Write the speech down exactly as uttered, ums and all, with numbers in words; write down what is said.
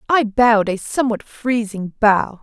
I bowed a somewhat freezing bow.